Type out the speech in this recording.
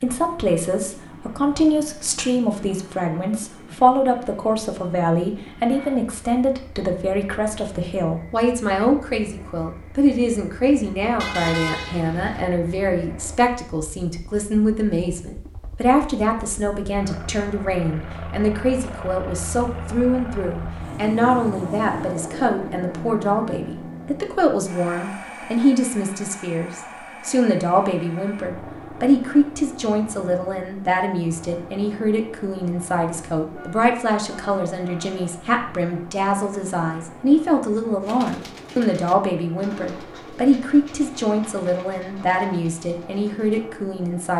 In some places, a continuous stream of these fragments followed up the course of a valley and even extended to the very crest of the hill. Why, it's my own crazy quilt. But it isn't crazy now, cried Aunt Hannah, and her very spectacles seemed to glisten with amazement. But after that the snow began to turn to rain, and the crazy quilt was soaked through and through. And not only that, but his coat and the poor doll baby. But the quilt was warm, and he dismissed his fears. Soon the doll baby whimpered, but he creaked his joints a little, and that amused it, and he heard it cooing inside his coat. The bright flash of colors under Jimmy's hat brim dazzled his eyes, and he felt a little alarmed. Soon the doll baby whimpered, but he creaked his joints a little, and that amused it, and he heard it cooing inside